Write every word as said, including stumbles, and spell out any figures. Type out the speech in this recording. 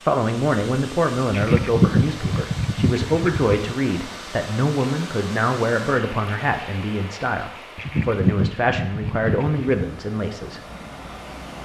Following morning, when the poor milliner looked over her newspaper, she was overjoyed to read that no woman could now wear a bird upon her hat and be in style, for the newest fashion required only ribbons and laces.